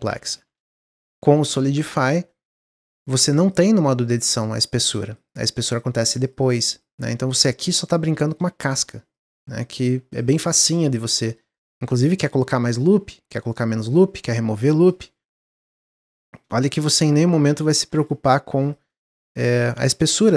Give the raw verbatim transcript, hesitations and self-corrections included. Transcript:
complexa. Com o Solidify, você não tem no modo de edição a espessura. A espessura acontece depois, né? Então você aqui só está brincando com uma casca, né? Que é bem facinha de você. Inclusive quer colocar mais loop, quer colocar menos loop, quer remover loop. Olha que você em nenhum momento vai se preocupar com é, a espessura